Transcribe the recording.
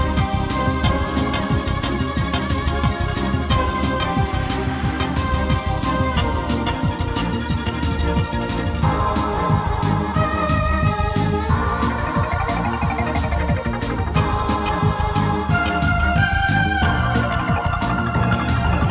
(no speech)